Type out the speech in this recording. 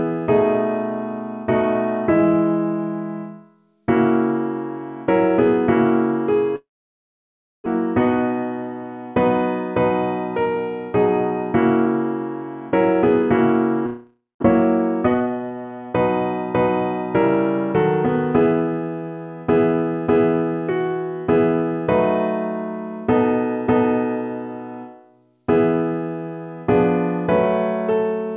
(no speech)